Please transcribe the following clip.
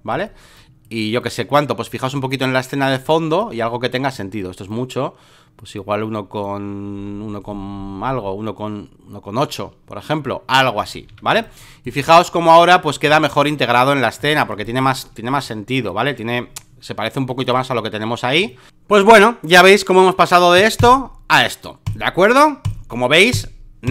¿vale? Y yo que sé cuánto, pues fijaos un poquito en la escena de fondo y algo que tenga sentido. Esto es mucho, pues igual 1,8, por ejemplo, algo así, ¿vale? Y fijaos cómo ahora pues queda mejor integrado en la escena, porque tiene más sentido, ¿vale? Se parece un poquito más a lo que tenemos ahí. Pues bueno, ya veis cómo hemos pasado de esto a esto, ¿de acuerdo? Como veis,